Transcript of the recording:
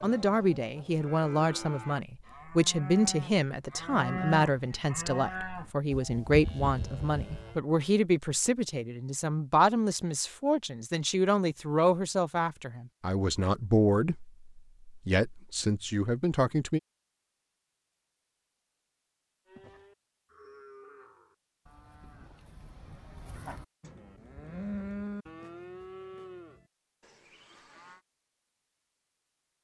On the Derby day, he had won a large sum of money, which had been to him at the time a matter of intense delight, for he was in great want of money. But were he to be precipitated into some bottomless misfortunes, then she would only throw herself after him. I was not bored, yet, since you have been talking to me.